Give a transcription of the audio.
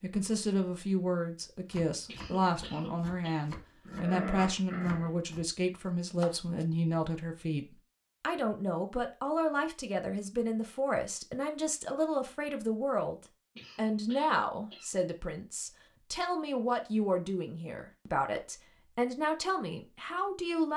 It consisted of a few words, a kiss, the last one, on her hand, and that passionate murmur which had escaped from his lips when he knelt at her feet. I don't know, but all our life together has been in the forest, and I'm just a little afraid of the world. And now, said the prince, tell me what you are doing here about it. And now tell me, how do you